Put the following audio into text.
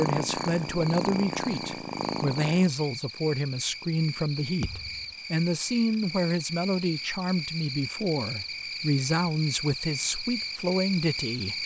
has fled to another retreat, where the hazels afford him a screen from the heat, and the scene where his melody charmed me before resounds with his sweet flowing ditty.